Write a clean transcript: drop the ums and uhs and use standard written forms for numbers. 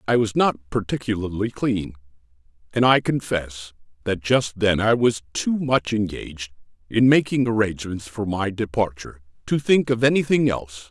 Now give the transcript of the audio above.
I was not particularly clean, and I confess that just then I was too much engaged in making arrangements for my departure to think of anything else.